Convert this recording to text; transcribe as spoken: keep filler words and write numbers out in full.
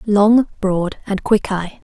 long, broad and quick eye.